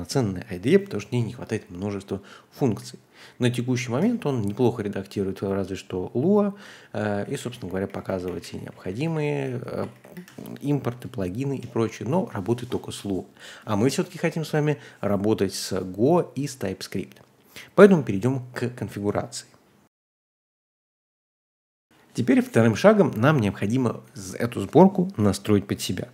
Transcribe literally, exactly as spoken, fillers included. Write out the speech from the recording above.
полноценная ай ди и, потому что в ней не хватает множества функций. На текущий момент он неплохо редактирует разве что Lua и, собственно говоря, показывает все необходимые импорты, плагины и прочее, но работает только с Lua. А мы все-таки хотим с вами работать с Go и с TypeScript. Поэтому перейдем к конфигурации. Теперь вторым шагом нам необходимо эту сборку настроить под себя.